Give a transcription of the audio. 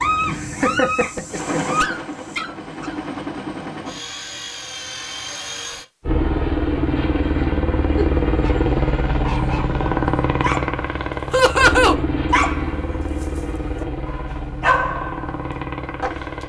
(no speech)